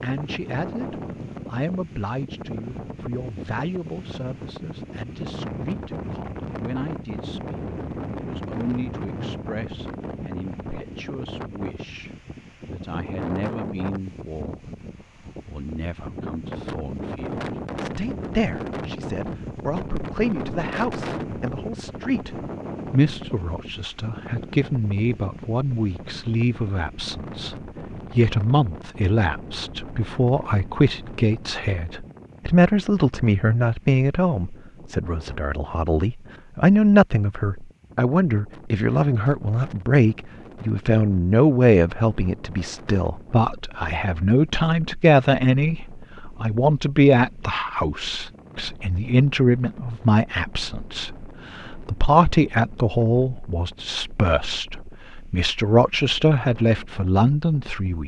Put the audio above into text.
And she added, "I am obliged to you for your valuable services and discreet conduct." When I did speak, it was only to express an impetuous wish that I had never been born, or never come to Thornfield. "Stay there," she said, "or I'll proclaim you to the house and the whole street." Mr. Rochester had given me but 1 week's leave of absence, yet a month elapsed before I quitted Gateshead. "It matters little to me her not being at home," said Rosa Dartle haughtily. "I know nothing of her. I wonder if your loving heart will not break. You have found no way of helping it to be still." "But I have no time to gather any. I want to be at the house in the interim of my absence." The party at the Hall was dispersed. Mr. Rochester had left for London 3 weeks